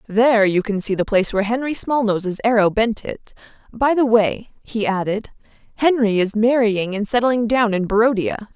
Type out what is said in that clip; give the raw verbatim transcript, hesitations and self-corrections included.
There you can see the place where Henry Smallnose's arrow bent it. By the way, he added, Henry is marrying and settling down in Barodia.